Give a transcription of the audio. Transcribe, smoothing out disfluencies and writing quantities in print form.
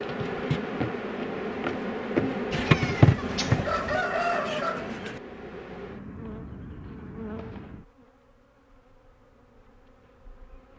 (no speech)